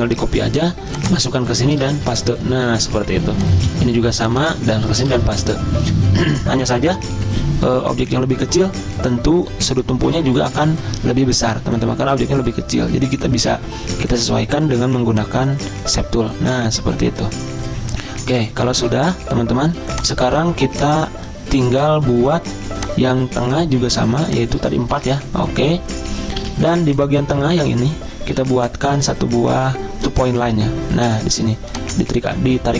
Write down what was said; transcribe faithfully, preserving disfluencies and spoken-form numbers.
di copy aja, masukkan ke sini dan paste. Nah seperti itu. Ini juga sama, dan ke sini dan paste. Hanya saja e, objek yang lebih kecil tentu sudut tumpunya juga akan lebih besar teman-teman, karena objeknya lebih kecil. Jadi kita bisa kita sesuaikan dengan menggunakan shape tool. Nah seperti itu. Oke, kalau sudah teman-teman, sekarang kita tinggal buat yang tengah juga sama, yaitu tadi empat ya. Oke, dan di bagian tengah yang ini kita buatkan satu buah two point line ya. Nah di sini ditarik ditarik